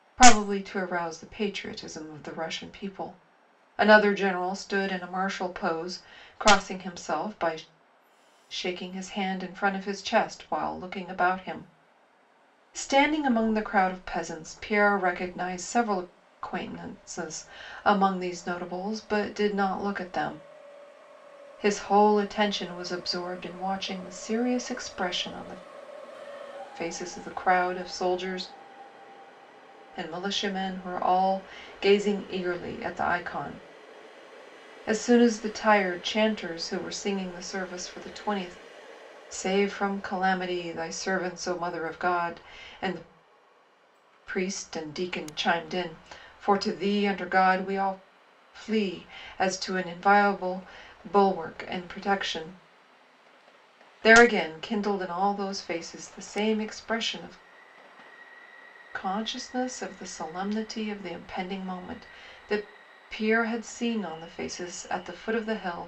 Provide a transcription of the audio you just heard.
probably to arouse the patriotism of the Russian people. Another general stood in a martial pose, crossing himself by shaking his hand in front of his chest while looking about him. Standing among the crowd of peasants, Pierre recognized several acquaintances among these notables, but did not look at them. His whole attention was absorbed in watching the serious expression on the faces of the crowd of soldiers and militiamen who were all gazing eagerly at the icon. As soon as the tired chanters who were singing the service for the 20th, "Save from calamity thy servants, O Mother of God," and the priest and deacon chimed in, "For to thee, under God, we all flee as to an inviolable bulwark and protection," there again kindled in all those faces the same expression of consciousness of the solemnity of the impending moment that Pierre had seen on the faces at the foot of the hill